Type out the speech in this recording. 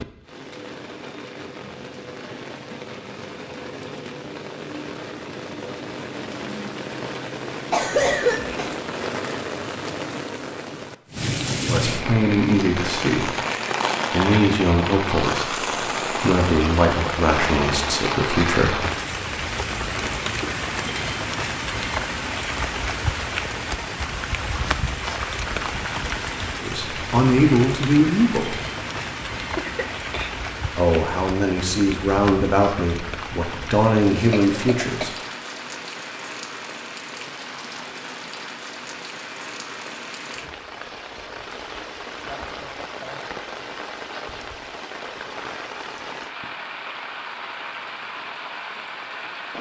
Plain and easy to see. And these young hopefuls, who have the enlightened rationalists of the future. Unable to do evil. Oh, how many seas round about me, what dawning human futures.